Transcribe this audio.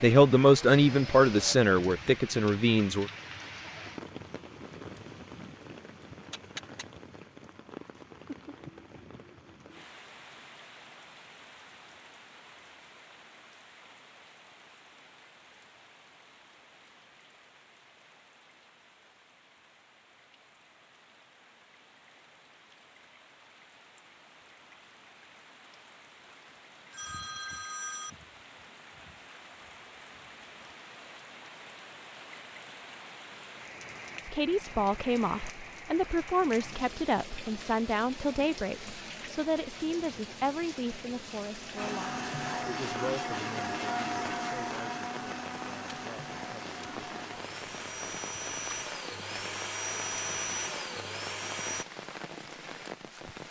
They held the most uneven part of the center, where thickets and ravines were. Katie's ball came off, and the performers kept it up from sundown till daybreak, so that it seemed as if every leaf in the forest were alive. It was welcome.